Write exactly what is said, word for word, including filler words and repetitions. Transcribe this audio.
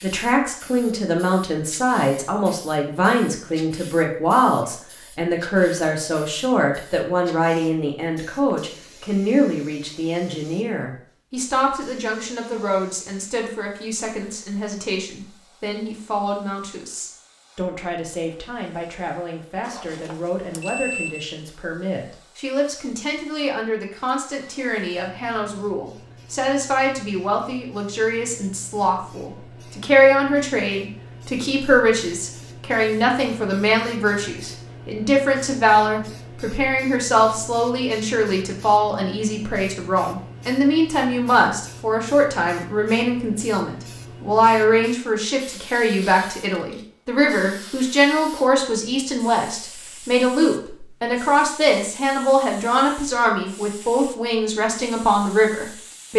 The tracks cling to the mountain sides almost like vines cling to brick walls, and the curves are so short that one riding in the end coach can nearly reach the engineer. He stopped at the junction of the roads and stood for a few seconds in hesitation. Then he followed Malchus. Don't try to save time by traveling faster than road and weather conditions permit. She lives contentedly under the constant tyranny of Hanno's rule, satisfied to be wealthy, luxurious, and slothful, to carry on her trade, to keep her riches, caring nothing for the manly virtues, indifferent to valor, preparing herself slowly and surely to fall an easy prey to Rome. In the meantime you must, for a short time, remain in concealment, while I arrange for a ship to carry you back to Italy. The river, whose general course was east and west, made a loop, and across this Hannibal had drawn up his army with both wings resting upon the river.